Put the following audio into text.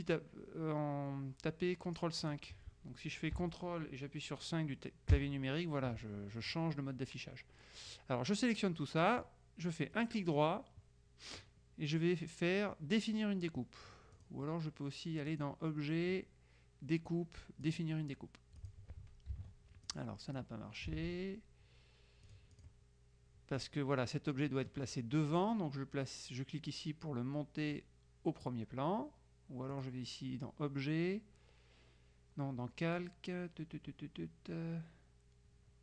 taper CTRL 5. Donc si je fais CTRL et j'appuie sur 5 du clavier numérique, voilà, je change de mode d'affichage. Alors je sélectionne tout ça, je fais un clic droit et je vais faire définir une découpe. Ou alors je peux aussi aller dans objet, découpe, définir une découpe. Alors ça n'a pas marché. Parce que voilà, cet objet doit être placé devant, donc je clique ici pour le monter au premier plan. Ou alors je vais ici dans objet, non, dans calque,